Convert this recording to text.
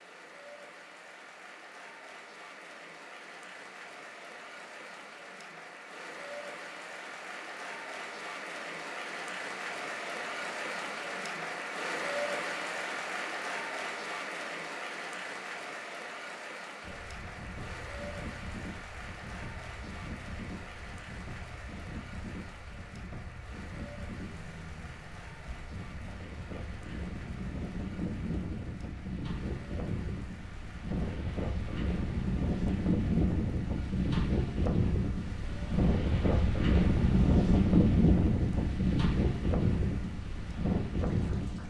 (no speech)